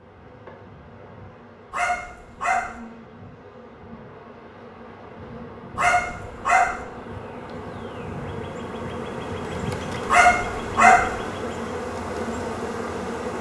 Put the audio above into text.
(no speech)